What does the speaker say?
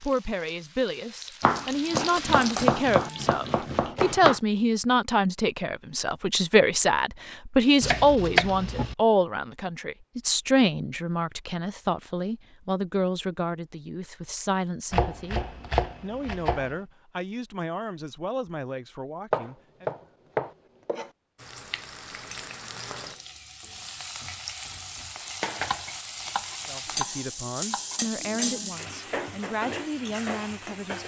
Poor Perry is bilious, and he has not time to take care of himself. He tells me he has not time to take care of himself, which is very sad, but he is always wanted, all around the country." "It's strange," remarked Kenneth thoughtfully, while the girls regarded the youth with silent sympathy. "Knowing no better, I used my arms as well as my legs for walking. To feed upon her errand at once, and gradually the young man recovered his